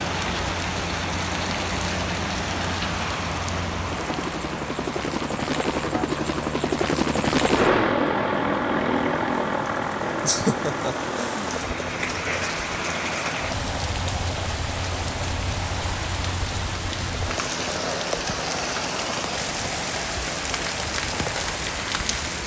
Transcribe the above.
(no speech)